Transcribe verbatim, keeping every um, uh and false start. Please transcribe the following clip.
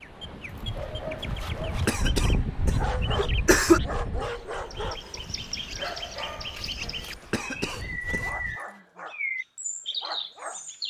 (no speech)